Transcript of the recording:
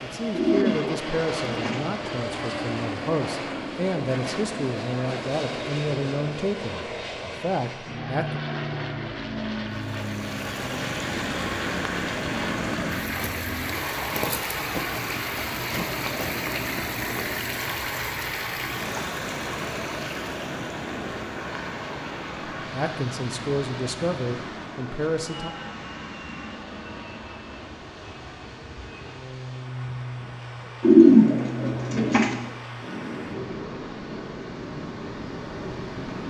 It seems clear that this parasite is not transferred from one host, and that its history is unlike that of any other known tapeworm. In fact, Atkinson scores are discovered in parasitoid.